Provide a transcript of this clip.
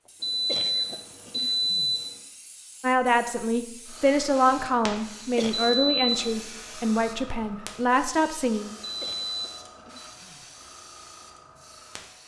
Smiled absently, finished a long column, made an orderly entry, and wiped her pen. Last stopped singing.